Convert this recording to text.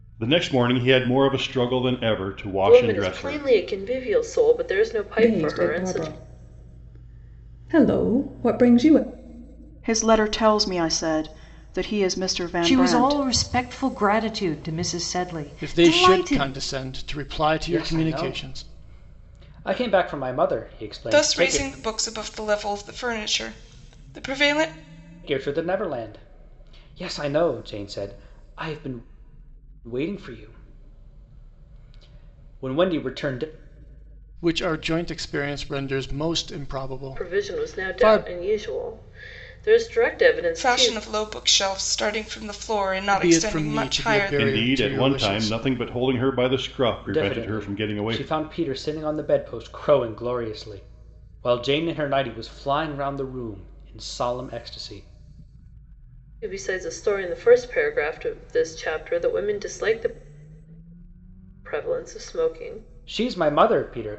The next morning he had more of a struggle than ever to wash and dress her. The woman is plainly a convivial soul, but there is no pipe for her, and such... Hello, what brings you? His letter tells me, I said, that he is Mr. Van Brandt. She was all respectful gratitude to Mrs. Sedley. If they should condescend to reply to your communications. I came back from my mother, he explained. Thus raising the books above the level of the furniture. The prevalent... Geared for the Neverland. Yes, I know, Jane said. I have been waiting for you. When Wendy returned... Which our joint experience renders most improbable. Provision was no doubt unusual. There is direct evidence fashion of low bookshelves starting from the floor and not extending much higher. Indeed, at one time, nothing but holding her by the scruff prevented her from getting away. She found Peter sitting on the bedpost, crowing gloriously, while Jane in her nightie was flying round the room in solemn ecstasy. Besides the story in the first paragraph of this chapter that women dislike the prevalence of smoking. She's my mother, Peter.